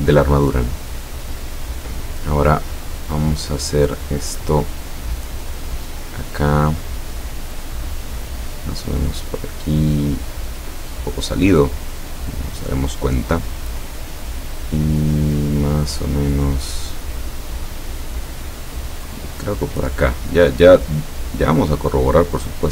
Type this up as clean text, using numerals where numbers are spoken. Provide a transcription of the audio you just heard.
de la armadura. Ahora vamos a hacer esto acá, más o menos por aquí, un poco salido, nos daremos cuenta, y más o menos creo que por acá, ya vamos a corroborar, por supuesto.